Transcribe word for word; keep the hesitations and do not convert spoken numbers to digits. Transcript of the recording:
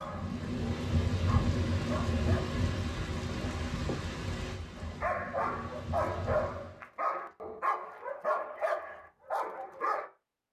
(no speech)